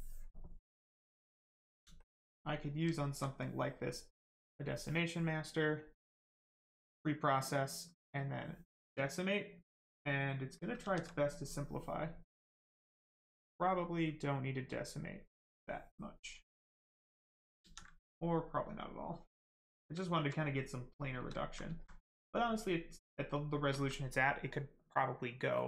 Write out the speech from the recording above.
I could use on something like this, a decimation master, preprocess, and then decimate, and it's going to try its best to simplify. Probably don't need to decimate that much, or probably not at all. I just wanted to kind of get some planar reduction, but honestly, at the resolution it's at, it could probably go